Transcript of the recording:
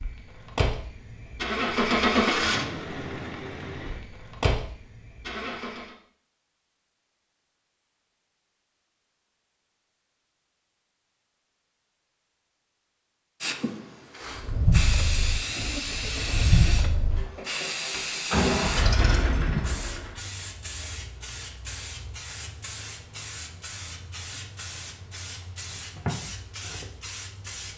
(no speech)